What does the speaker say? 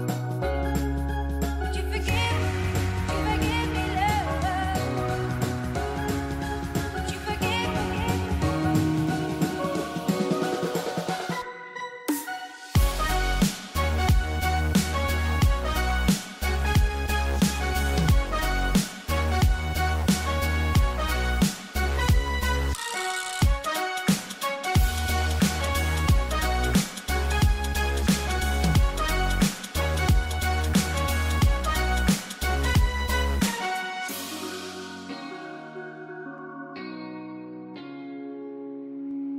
(no speech)